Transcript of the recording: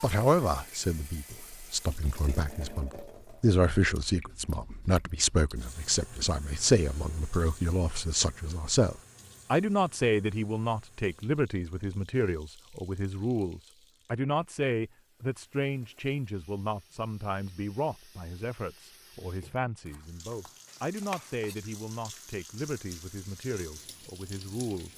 "But however," said the beetle, stopping to unpack his bundle, "these are official secrets, Mum, not to be spoken of except, as I may say, among the parochial officers such as ourselves." I do not say that he will not take liberties with his materials or with his rules. I do not say that strange changes will not sometimes be wrought by his efforts or his fancies in both. I do not say that he will not take liberties with his materials or with his rules.